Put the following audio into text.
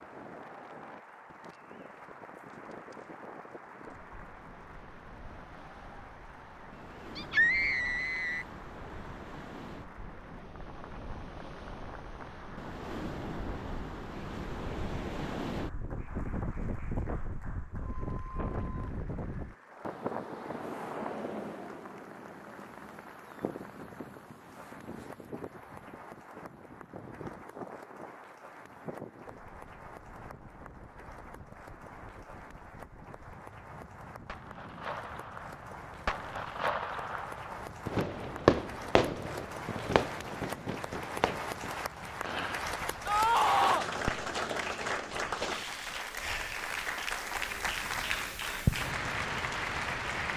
(no speech)